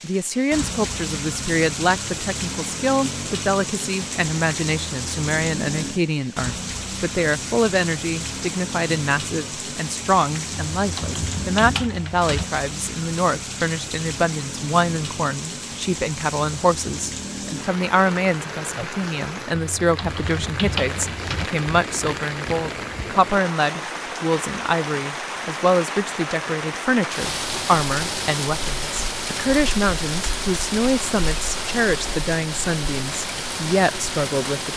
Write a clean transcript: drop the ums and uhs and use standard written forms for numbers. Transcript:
The Assyrian sculptors of this period lacked the technical skill, the delicacy, and imagination of Sumerian and Akkadian art, but they are full of energy, dignified and massive, and strong and lively. The mountain and valley tribes in the north furnished in abundance wine and corn, sheep and cattle and horses, and from the Aramaeans of Mesopotamia and the Syro-Cappadocian Hittites came much silver and gold, copper and lead, jewels and ivory, as well as richly decorated furniture, armor, and weapons. The Kurdish mountains, whose snowy summits cherished the dying sunbeams, yet struggled with the